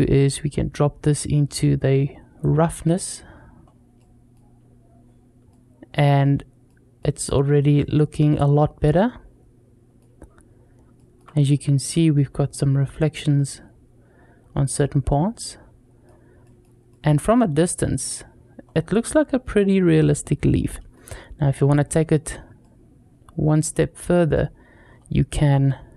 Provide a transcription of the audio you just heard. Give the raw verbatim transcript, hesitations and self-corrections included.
is we can drop this into the roughness, and it's already looking a lot better. As you can see, we've got some reflections on certain parts, and from a distance it looks like a pretty realistic leaf. Now if you want to take it one step further, you can